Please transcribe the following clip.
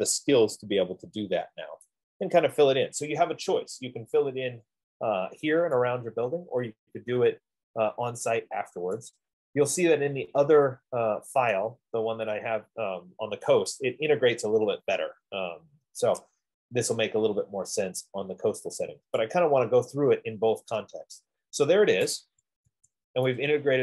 the skills to be able to do that now, and kind of fill it in. So you have a choice. You can fill it in here and around your building, or you could do it on site afterwards. You'll see that in the other file, the one that I have on the coast, it integrates a little bit better. So this will make a little bit more sense on the coastal setting, but I kind of want to go through it in both contexts. So there it is. And we've integrated